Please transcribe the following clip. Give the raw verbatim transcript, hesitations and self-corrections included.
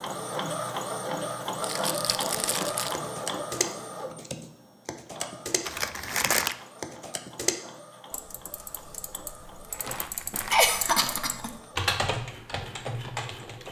(no speech)